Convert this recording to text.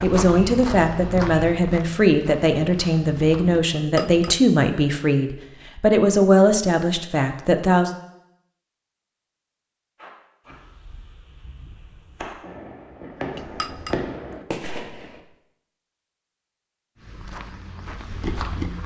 It was owing to the fact that their mother had been freed that they entertained the vague notion that they too might be freed, but it was a well-established fact that thousands